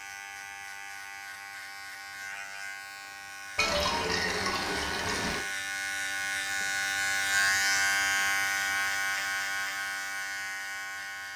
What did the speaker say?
(no speech)